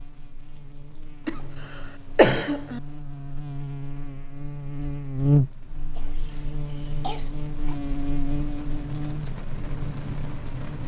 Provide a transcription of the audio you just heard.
(no speech)